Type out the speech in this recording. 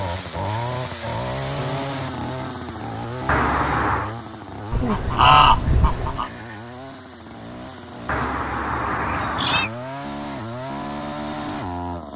(no speech)